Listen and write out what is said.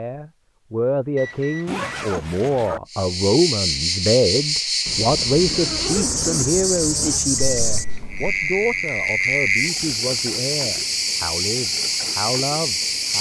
Were they a king, or more a Roman's bed? What race of chiefs and heroes did she bear? What daughter of her beauties was the heir? How lived, how loved,